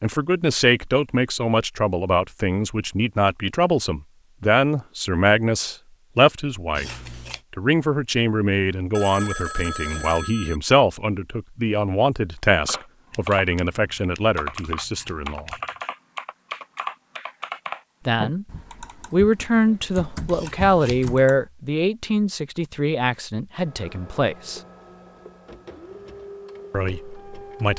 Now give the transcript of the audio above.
And for goodness sake, don't make so much trouble about things which need not be troublesome. Then Sir Magnus left his wife to ring for her chambermaid and go on with her painting, while he himself undertook the unwanted task of writing an affectionate letter to his sister-in-law. Then we returned to the locality where the 1863 accident had taken place. Right.